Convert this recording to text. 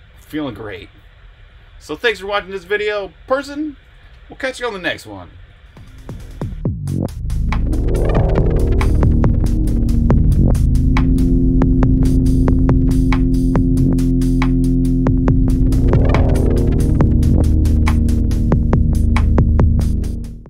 Feeling great. So thanks for watching this video, person. We'll catch you on the next one.